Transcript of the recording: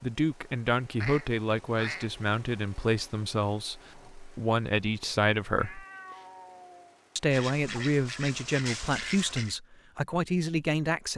The Duke and Don Quixote likewise dismounted and placed themselves, one at each side of her. Stay away at the rear of Major General Platt Houston's. I quite easily gained access.